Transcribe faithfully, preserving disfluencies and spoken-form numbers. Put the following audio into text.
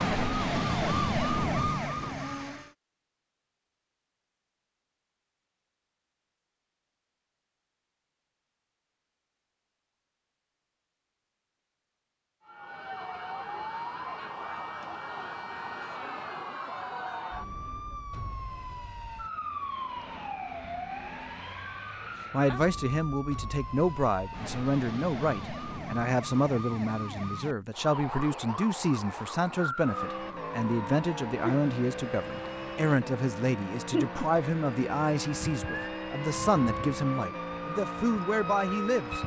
My advice to him will be to take no bribe and surrender no right, and I have some other little matters in reserve that shall be produced in due season for Sancho's benefit and the advantage of the island he is to govern. Errant of his lady is to deprive him of the eyes he sees with, of the sun that gives him light, of the food whereby he lives,